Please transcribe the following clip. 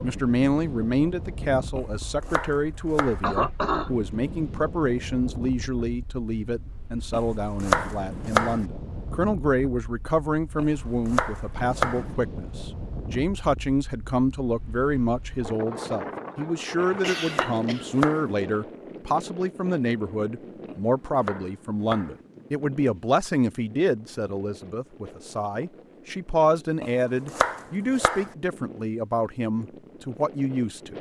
Mr. Manley remained at the castle as secretary to Olivia, who was making preparations leisurely to leave it and settle down in a flat in London. Colonel Grey was recovering from his wound with a passable quickness. James Hutchings had come to look very much his old self. He was sure that it would come, sooner or later, possibly from the neighborhood, more probably from London. "It would be a blessing if he did," said Elizabeth with a sigh. She paused and added, "You do speak differently about him to what you used to."